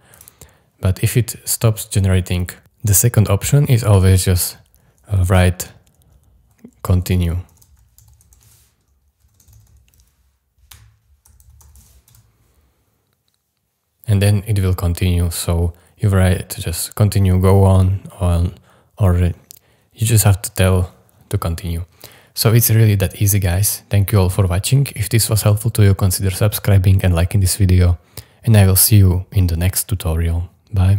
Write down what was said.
But if it stops generating, the second option is always just write continue. And then it will continue. So you write just continue, go on, or you just have to tell to continue. So it's really that easy, guys. Thank you all for watching. If this was helpful to you, consider subscribing and liking this video. And I will see you in the next tutorial. Bye.